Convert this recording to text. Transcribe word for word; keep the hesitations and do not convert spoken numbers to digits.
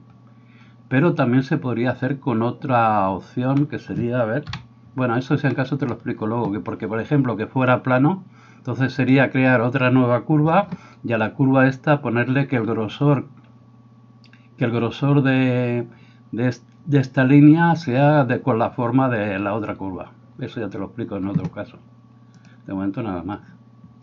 Pero también se podría hacer con otra opción que sería, a ver, bueno, eso si en caso te lo explico luego, que porque por ejemplo que fuera plano, entonces sería crear otra nueva curva y a la curva esta ponerle que el grosor, que el grosor de, de, de esta línea sea de, con la forma de la otra curva. Eso ya te lo explico en otro caso. De momento nada más.